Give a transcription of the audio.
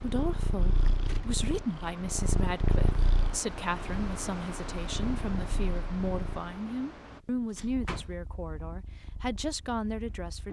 Udolpho was written by Mrs. Radcliffe, said Catherine with some hesitation from the fear of mortifying him. The room was near this rear corridor, had just gone there to dress for